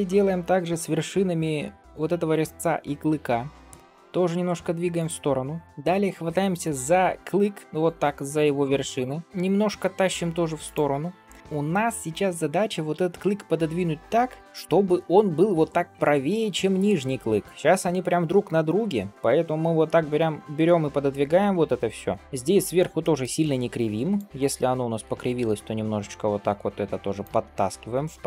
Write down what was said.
Делаем также с вершинами вот этого резца и клыка. Тоже немножко двигаем в сторону. Далее хватаемся за клык, вот так, за его вершины. Немножко тащим тоже в сторону. У нас сейчас задача вот этот клык пододвинуть так, чтобы он был вот так правее, чем нижний клык. Сейчас они прям друг на друге, поэтому мы вот так берем и пододвигаем вот это все. Здесь сверху тоже сильно не кривим. Если оно у нас покривилось, то немножечко вот так вот это тоже подтаскиваем вправо.